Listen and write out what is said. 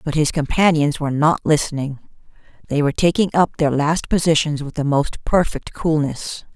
But his companions were not listening. They were taking up their last positions with the most perfect coolness.